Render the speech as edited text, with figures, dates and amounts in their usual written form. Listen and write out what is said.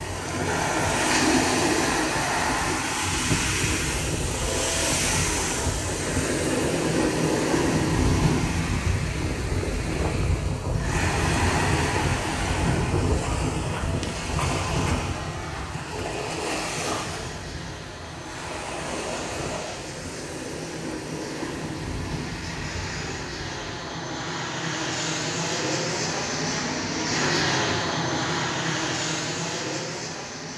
(no speech)